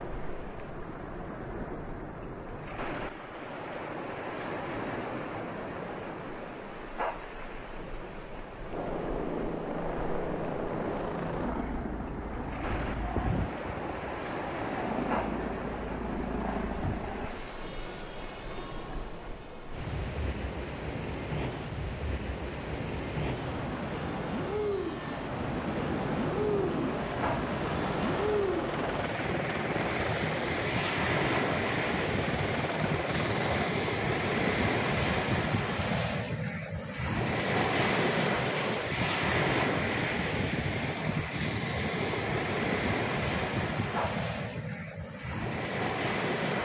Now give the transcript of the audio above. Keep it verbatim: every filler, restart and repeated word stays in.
(no speech)